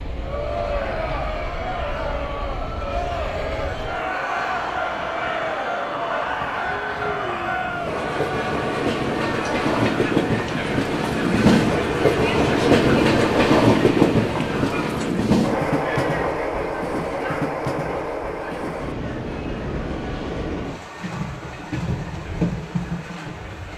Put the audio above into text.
(no speech)